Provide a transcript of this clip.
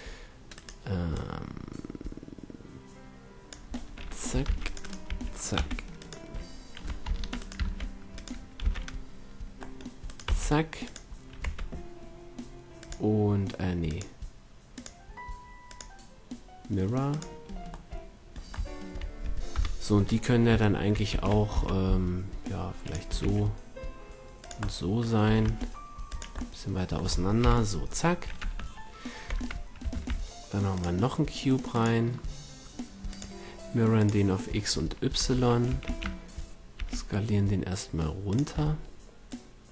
Zack, zack. Zack. Und, nee. Mirror. So, und die können ja dann eigentlich auch, ja, vielleicht so und so sein. Bisschen weiter auseinander. So, zack. Dann haben wir noch einen Cube rein. Mirrorn den auf X und Y. Skalieren den erstmal runter.